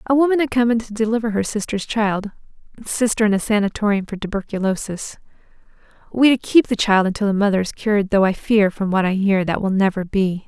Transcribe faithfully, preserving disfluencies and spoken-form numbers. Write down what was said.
A woman had come in to deliver her sister's child, sister in a sanatorium for tuberculosis. We to keep the child until the mother is cured, though I fear, from what I hear, that will never be.